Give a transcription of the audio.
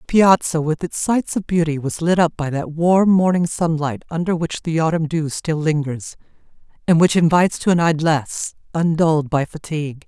Piazza, with its sights of beauty, was lit up by that warm morning sunlight under which the autumn dew still lingers, and which invites to an idlesse, undulled by fatigue.